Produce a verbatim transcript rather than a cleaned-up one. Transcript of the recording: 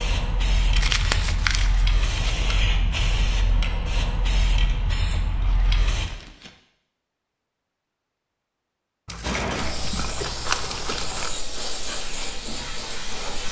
(no speech)